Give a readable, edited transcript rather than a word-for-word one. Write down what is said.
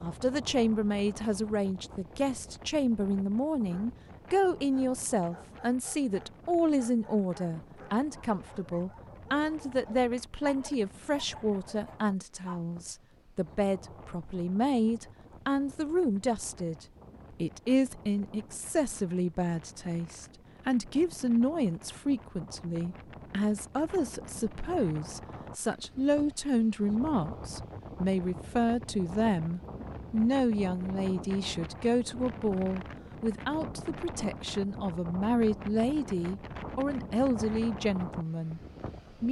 After the chambermaid has arranged the guest chamber in the morning, go in yourself and see that all is in order and comfortable, and that there is plenty of fresh water and towels, the bed properly made, and the room dusted. It is in excessively bad taste, and gives annoyance frequently, as others suppose such low-toned remarks may refer to them. No young lady should go to a ball without the protection of a married lady or an elderly gentleman.